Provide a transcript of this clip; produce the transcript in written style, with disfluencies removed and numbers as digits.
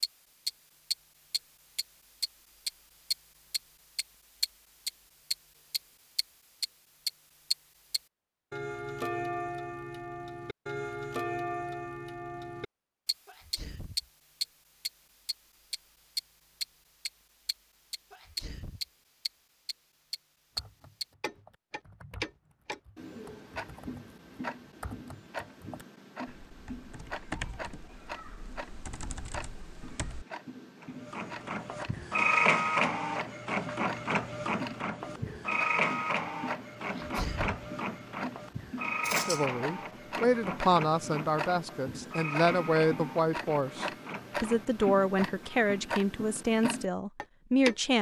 Chivalry waited upon us and our baskets, and led away the white horse. Was at the door when her carriage came to a standstill, mere chance